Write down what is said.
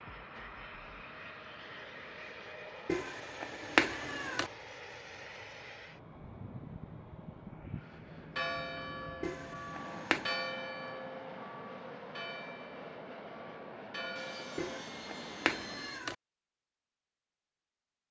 (no speech)